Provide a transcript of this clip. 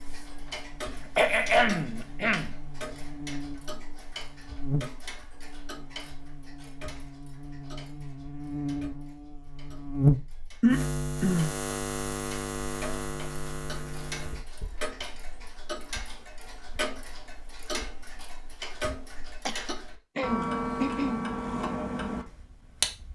(no speech)